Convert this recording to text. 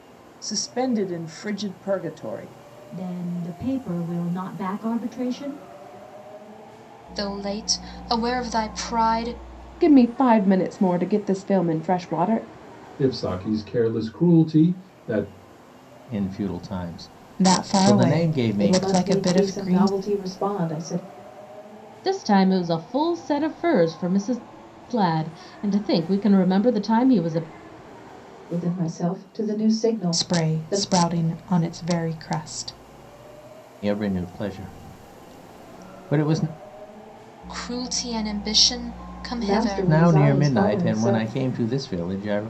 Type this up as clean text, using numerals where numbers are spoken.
Suspended in frigid purgatory. Then the paper will not back arbitration? Though late, aware of thy pride... Give me 5 minutes more to get this film in fresh water. If Saki's careless cruelty, that... In feudal times. That far away. The name gave me. It looked like a bit of green. Novelty respond, I said. This time it was a full set of furs for Mrs. Plaid, and to think we can remember the time he was a... Within myself to the new signal. Spray sprouting on its very crest. A renewed pleasure. But it was... Cruelty and ambition come hither. Now near midnight, and when I came to this village, I...